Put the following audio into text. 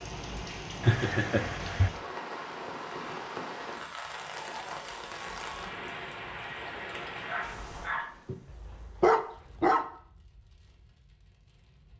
(no speech)